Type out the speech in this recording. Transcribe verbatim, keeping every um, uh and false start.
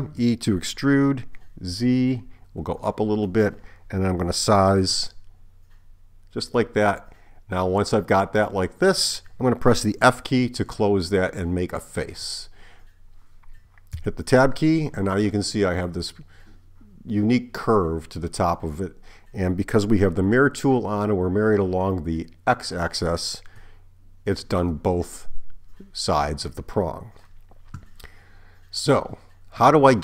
E to extrude, Z, we'll go up a little bit, and then I'm going to size just like that. Now once I've got that like this, I'm going to press the F key to close that and make a face. Hit the Tab key, and now you can see I have this unique curve to the top of it. And because we have the mirror tool on and we're mirroring along the X-axis, it's done both sides of the prong. So how do I